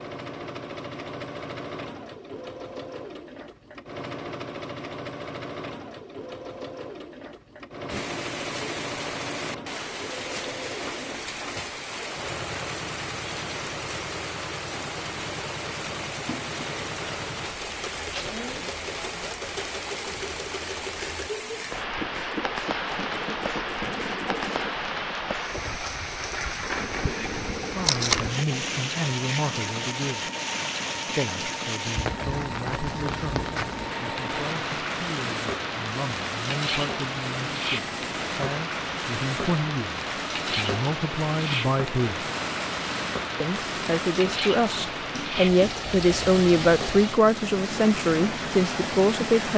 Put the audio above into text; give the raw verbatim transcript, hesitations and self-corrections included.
Things will be so rapidly growing that the first fields of lumber in many parts of the United States have, within twenty years, been multiplied by three. As it is to us, and yet it is only about three quarters of a century since the cause of it